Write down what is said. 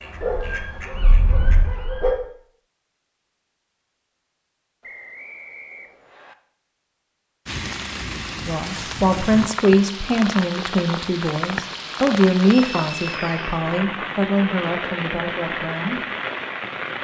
while Prince squeezed panting in between the two boys. "Oh, dear me, Flossie!" cried Polly, huddling her up from the dark wet ground.